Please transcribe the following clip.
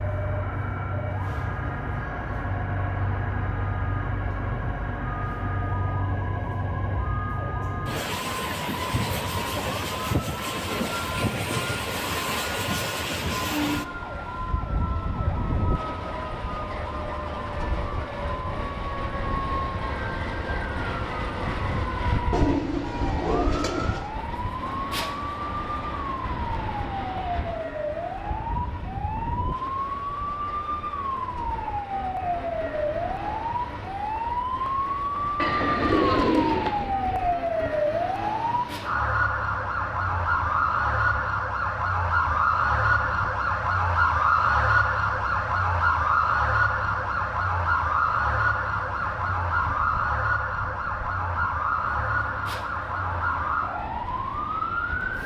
(no speech)